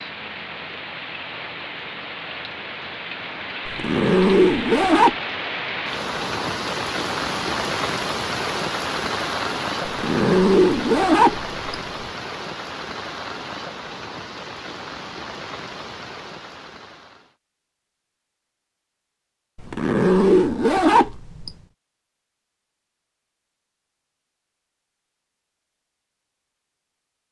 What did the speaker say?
(no speech)